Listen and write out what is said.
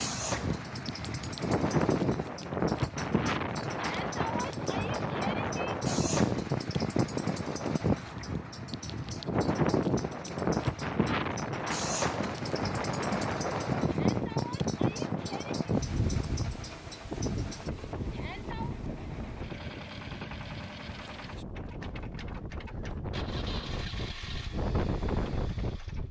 (no speech)